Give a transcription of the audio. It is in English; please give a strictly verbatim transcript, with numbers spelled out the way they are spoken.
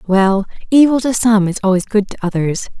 Well, evil to some is always good to others.